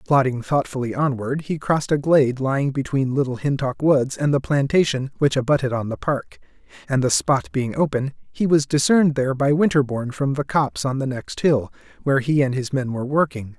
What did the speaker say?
Plodding thoughtfully onward, he crossed a glade lying between Little Hintock Woods and the plantation which abutted on the park, and the spot being open, he was discerned there by Winterbourne from the copse on the next hill, where he and his men were working.